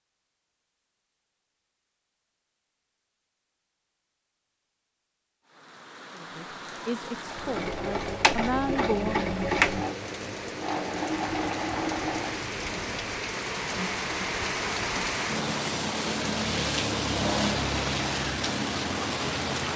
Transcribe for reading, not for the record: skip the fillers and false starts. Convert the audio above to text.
is exposed like a man born in sin.